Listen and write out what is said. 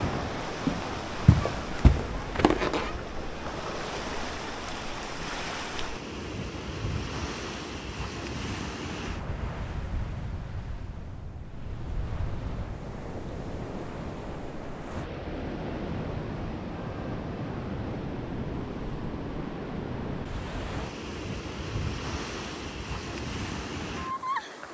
(no speech)